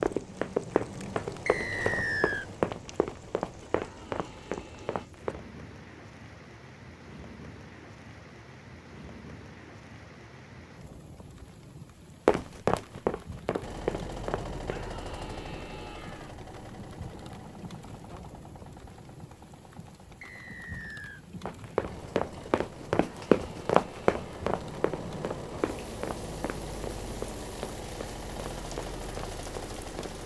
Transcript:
(no speech)